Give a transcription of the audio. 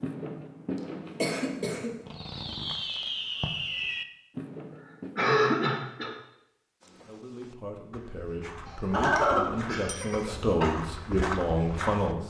Elderly part of the parish permits the introduction of stoves with long funnels.